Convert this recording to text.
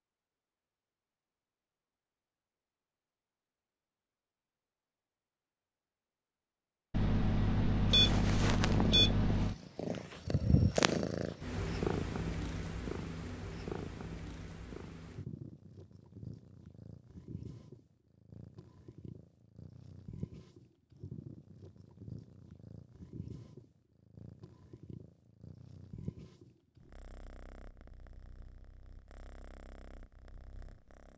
(no speech)